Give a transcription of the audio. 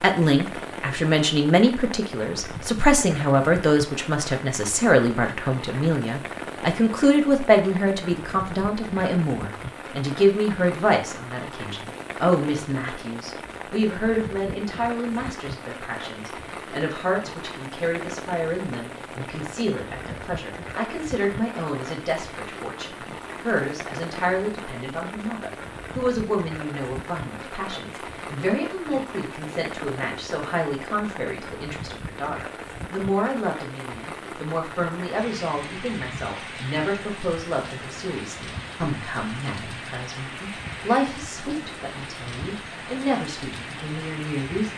at length, after mentioning many particulars, suppressing, however, those which must have necessarily burnt home to Amelia, I concluded with begging her to be the confidante of my amour, and to give me her advice on that occasion. "Oh, Miss Matthews, we have heard of men entirely masters of their passions, and of hearts which can carry this fire in them, and conceal it at their pleasure. I considered my own as a desperate fortune, hers as entirely dependent on her mother, who was a woman you know of violent passions, and very unlikely to consent to a match so highly contrary to the interest of her daughter. The more I loved Amelia, the more firmly I resolved within myself never to propose love to her seriously. Come, madam, cries Martin. Life is sweet, let me tell you, and never sweeter than when we are near reason.